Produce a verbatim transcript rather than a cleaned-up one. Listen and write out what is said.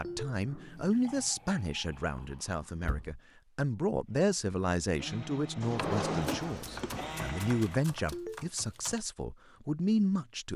At that time, only the Spanish had rounded South America and brought their civilization to its northwestern shores, and the new adventure, if successful, would mean much to